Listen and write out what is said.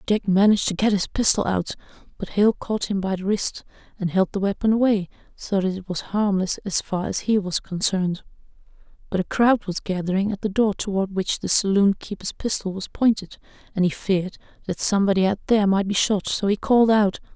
Jack managed to get his pistol out, but Hale caught him by the wrist and held the weapon away so that it was harmless as far as he was concerned. But a crowd was gathering at the door toward which the saloon keeper's pistol was pointed, and he feared that somebody out there might be shot, so he called out,